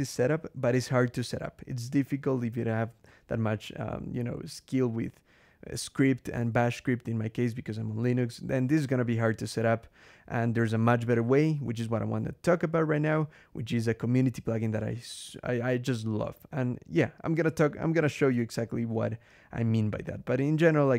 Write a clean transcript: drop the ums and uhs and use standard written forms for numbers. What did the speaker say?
setup, but it's hard to set up. It's difficult if you don't have that much skill with script and bash script in my case, because I'm on Linux. Then this is going to be hard to set up, and there's a much better way, which is what I want to talk about right now, which is a community plugin that I just love. And yeah, I'm gonna show you exactly what I mean by that. But in general, like,